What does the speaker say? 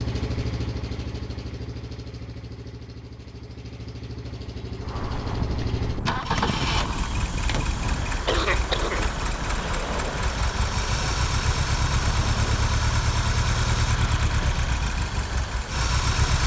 (no speech)